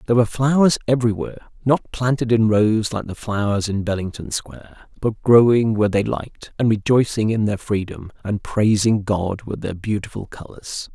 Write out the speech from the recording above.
There were flowers everywhere, not planted in rows like the flowers in Bellington Square, but growing where they liked and rejoicing in their freedom and praising God with their beautiful colours.